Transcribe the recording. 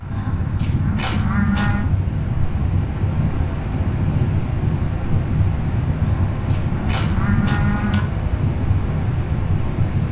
(no speech)